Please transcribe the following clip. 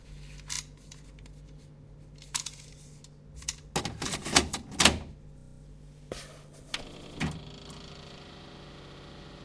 (no speech)